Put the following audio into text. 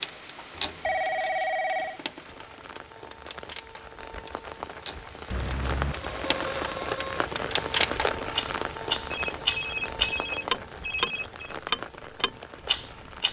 (no speech)